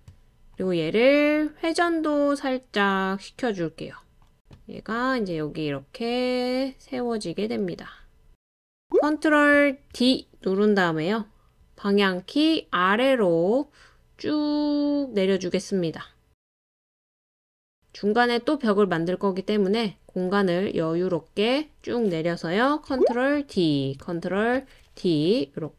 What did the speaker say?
그리고 얘를 회전도 살짝 시켜줄게요. 얘가 이제 여기 이렇게 세워지게 됩니다. 컨트롤 D 누른 다음에요. 방향키 아래로 쭉 내려주겠습니다. 중간에 또 벽을 만들 거기 때문에 공간을 여유롭게 쭉 내려서요. 컨트롤 D, 컨트롤 D 이렇게